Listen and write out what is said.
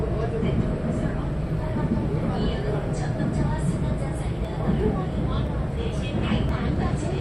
(no speech)